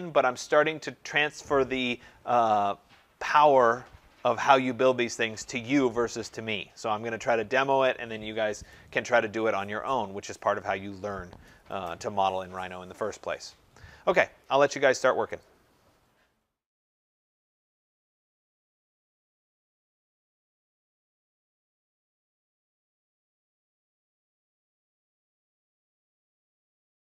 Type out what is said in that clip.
but I'm starting to transfer the power of how you build these things to you versus to me. So I'm going to try to demo it, and then you guys can try to do it on your own, which is part of how you learn to model in Rhino in the first place. Okay, I'll let you guys start working.